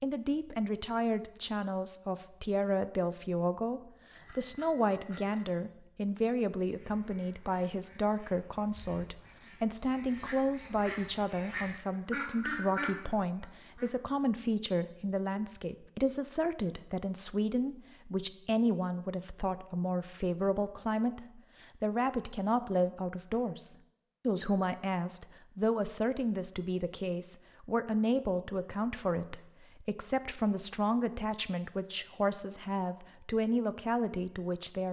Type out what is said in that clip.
In the deep and retired channels of Tierra del Fuego, the snow-white gander, invariably accompanied by his darker consort, and standing close by each other on some distant rocky point, is a common feature in the landscape. It is asserted that in Sweden, which anyone would have thought a more favorable climate, the rabbit cannot live out of doors. Those whom I asked, though asserting this to be the case, were unable to account for it, except from the strong attachment which horses have to any locality to which they are